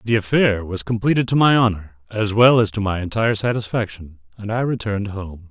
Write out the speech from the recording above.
The affair was completed to my honor, as well as to my entire satisfaction, and I returned home.